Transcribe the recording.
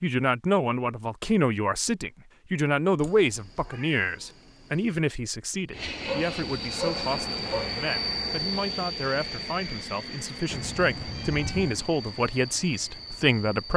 You do not know on what volcano you are sitting. You do not know the ways of buccaneers. And even if he succeeded, the effort would be so costly to one man that he might not thereafter find himself in sufficient strength to maintain his hold of what he had seized, a thing that